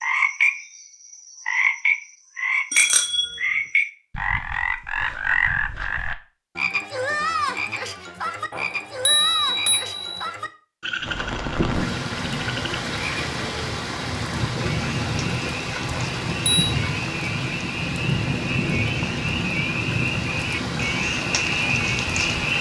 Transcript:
(no speech)